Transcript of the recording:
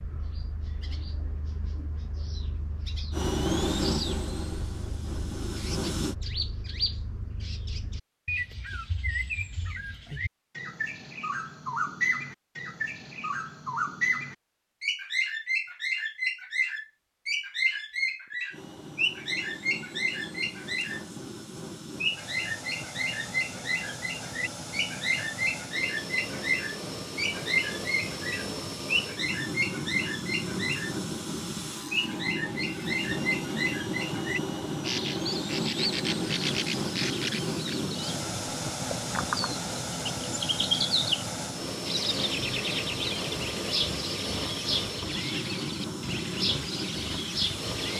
(no speech)